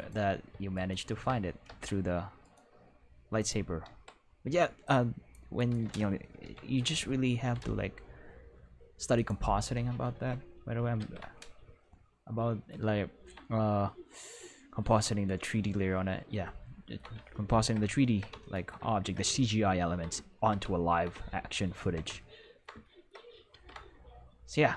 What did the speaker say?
that you managed to find it through the lightsaber. But yeah, when you just really have to like study compositing about that. By the way, about like compositing the 3D layer on it. Yeah, compositing the 3D like object, the CGI elements onto a live action footage. So yeah,